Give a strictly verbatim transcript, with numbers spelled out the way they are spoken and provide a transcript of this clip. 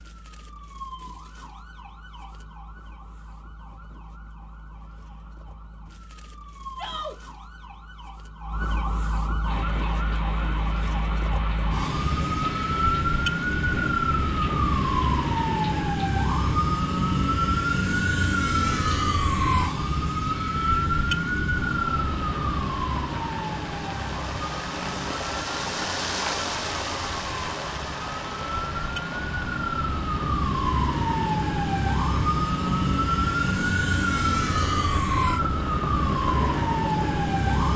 (no speech)